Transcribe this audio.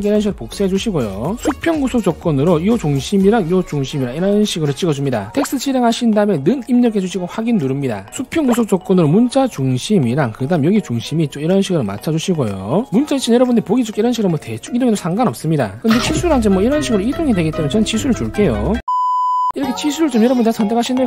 이런 식으로 복사해 주시고요. 수평구조 조건으로 요 중심이랑 요 중심이랑 이런 식으로 찍어줍니다. 텍스트 실행하신 다음에 는 입력해 주시고 확인 누릅니다. 수평구조 조건으로 문자 중심이랑 그 다음 여기 중심이 좀 이런 식으로 맞춰주시고요. 문자 위치는 여러분들이 보기 좋게 이런 식으로 뭐 대충 이동해도 상관없습니다. 근데 치수랑 뭐 이런 식으로 이동이 되기 때문에 전 치수를 줄게요. 이렇게 치수를 좀 여러분들 다 선택하신 후에